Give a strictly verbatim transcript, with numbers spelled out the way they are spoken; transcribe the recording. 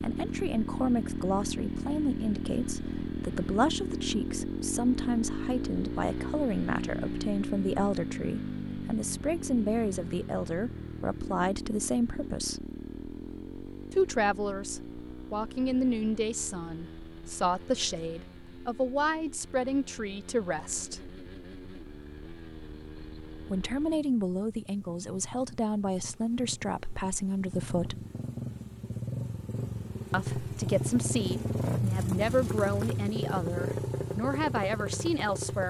An entry in Cormac's glossary plainly indicates that the blush of the cheeks, sometimes heightened by a coloring matter obtained from the elder tree, and the sprigs and berries of the elder were applied to the same purpose. Two travelers, walking in the noonday sun, sought the shade of a wide-spreading tree to rest. When terminating below the ankles, it was held down by a slender strap passing under the foot. To get some seed, and have never grown any other, nor have I ever seen elsewhere